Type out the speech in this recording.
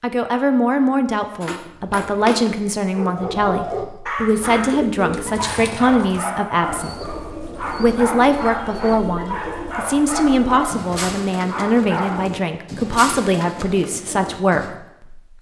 I grow ever more and more doubtful about the legend concerning Monticelli, who is said to have drunk such great quantities of absinthe. With his life work before one, it seems to me impossible that a man enervated by drink could possibly have produced such work.